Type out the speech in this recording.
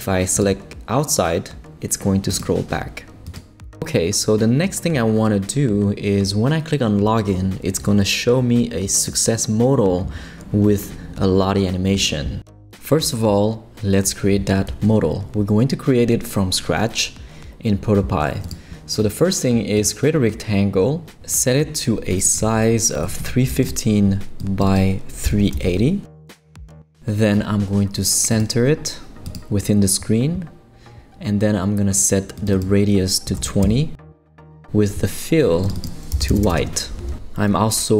If I select outside, it's going to scroll back. Okay, so the next thing I want to do is when I click on login, it's going to show me a success modal with a Lottie animation. First of all, let's create that modal. We're going to create it from scratch in ProtoPie. So the first thing is create a rectangle, set it to a size of 315 by 380. Then I'm going to center it within the screen. And then I'm going to set the radius to 20 with the fill to white. I'm also